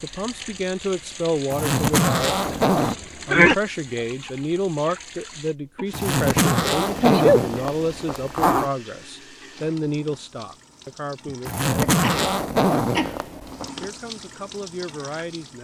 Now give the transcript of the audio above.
The pumps began to expel water from the valve. On the pressure gauge, a needle marked the decreasing pressure, indicating the Nautilus's upward progress. Then the needle stopped. The harpooner. Here comes a couple of your varieties now.